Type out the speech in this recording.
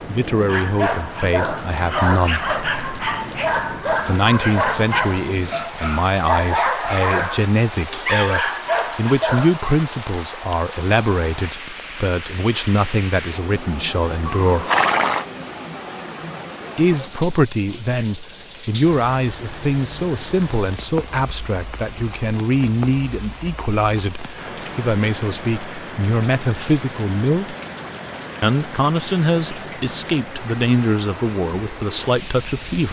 Literary hope and faith I have none. The 19th century is, in my eyes, a genesic era, in which new principles are elaborated, but in which nothing that is written shall endure. Is property, then, in your eyes, a thing so simple and so abstract that you can re-knead and equalize it, if I may so speak, in your metaphysical mill? And Coniston has escaped the dangers of the war with but a slight touch of fever.